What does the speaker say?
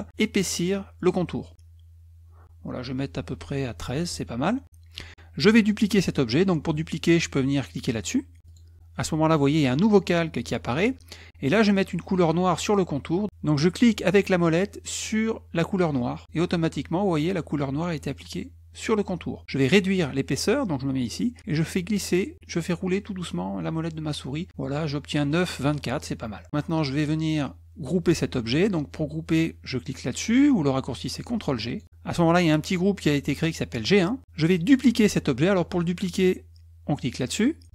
épaissir le contour. Voilà, je vais mettre à peu près à 13, c'est pas mal. Je vais dupliquer cet objet, donc pour dupliquer, je peux venir cliquer là-dessus. À ce moment-là, vous voyez, il y a un nouveau calque qui apparaît. Et là, je vais mettre une couleur noire sur le contour. Donc je clique avec la molette sur la couleur noire. Et automatiquement, vous voyez, la couleur noire a été appliquée sur le contour. Je vais réduire l'épaisseur, donc je me mets ici, et je fais glisser, je fais rouler tout doucement la molette de ma souris. Voilà, j'obtiens 9,24, c'est pas mal. Maintenant, je vais venir grouper cet objet. Donc pour grouper, je clique là-dessus, ou le raccourci c'est CTRL-G. À ce moment-là, il y a un petit groupe qui a été créé qui s'appelle G1. Je vais dupliquer cet objet. Alors pour le dupliquer, on clique là-dessus.